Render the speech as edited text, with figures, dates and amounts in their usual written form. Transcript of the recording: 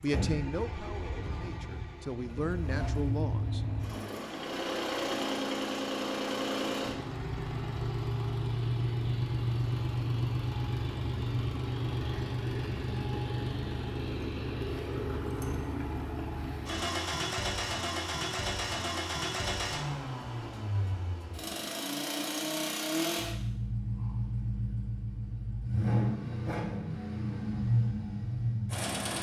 We attain no power over nature till we learn natural laws.